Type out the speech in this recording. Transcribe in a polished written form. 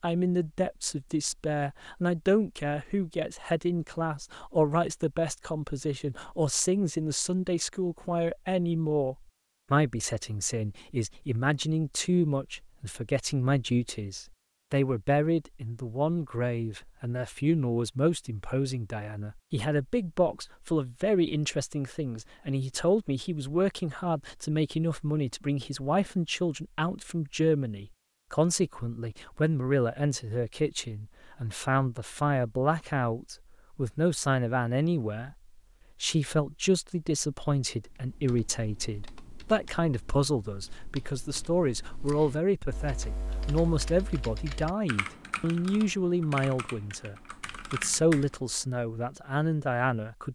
I'm in the depths of despair, and I don't care who gets head in class or writes the best composition or sings in the Sunday school choir anymore. My besetting sin is imagining too much and forgetting my duties. They were buried in the one grave, and their funeral was most imposing, Diana. He had a big box full of very interesting things, and he told me he was working hard to make enough money to bring his wife and children out from Germany. Consequently, when Marilla entered her kitchen and found the fire black out, with no sign of Anne anywhere, she felt justly disappointed and irritated. That kind of puzzled us, because the stories were all very pathetic and almost everybody died. An unusually mild winter, with so little snow that Anne and Diana could